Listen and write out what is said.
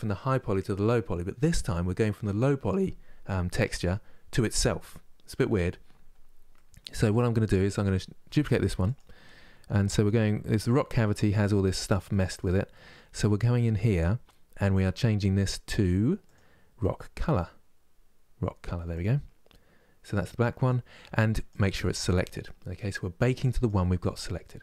from the high poly to the low poly, but this time we're going from the low poly texture to itself. It's a bit weird. So what I'm going to do is I'm going to duplicate this one, and so we're going, this rock cavity has all this stuff messed with it, so we're going in here and we are changing this to rock color. Rock color, there we go. So that's the black one, and make sure it's selected. Okay, so we're baking to the one we've got selected.